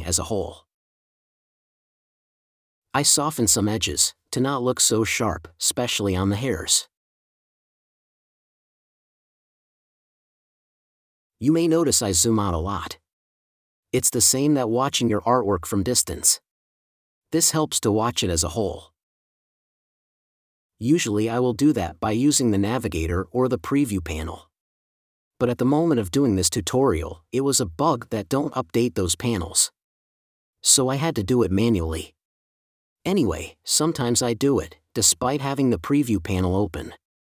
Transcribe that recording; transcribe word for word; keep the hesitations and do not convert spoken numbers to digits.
as a whole. I soften some edges, to not look so sharp, especially on the hairs. You may notice I zoom out a lot. It's the same that watching your artwork from distance. This helps to watch it as a whole. Usually I will do that by using the navigator or the preview panel. But at the moment of doing this tutorial, it was a bug that don't update those panels. So I had to do it manually. Anyway, sometimes I do it, despite having the preview panel open.